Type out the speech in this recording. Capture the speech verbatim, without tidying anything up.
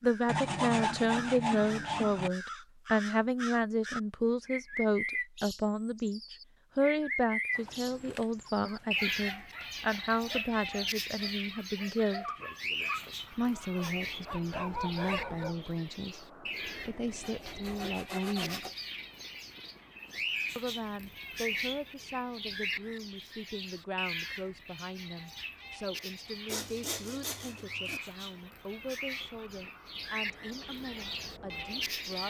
The rabbit now turned and rowed forward, and having landed and pulled his boat upon the beach, hurried back to tell the old farmer everything, and how the badger, his enemy, had been killed. My silly head was being caught and led by low branches, but they slipped through like running. Over ran, they heard the sound of the broom sweeping the ground close behind them, so instantly they threw the handkerchief down over their shoulder, and in a moment a deep, broad